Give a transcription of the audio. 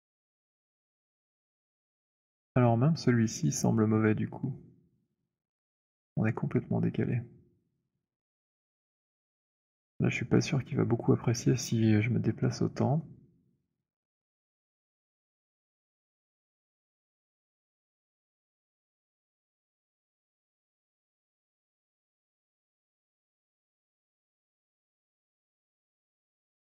Alors même celui-ci semble mauvais du coup. On est complètement décalé. Là je suis pas sûr qu'il va beaucoup apprécier si je me déplace autant.